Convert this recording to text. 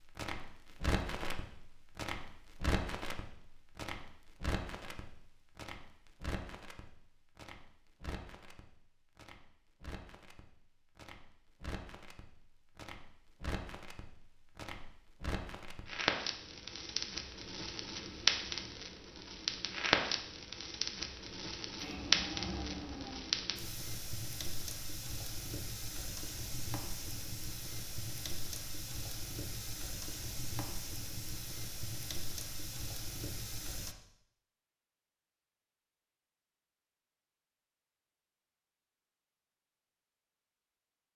(no speech)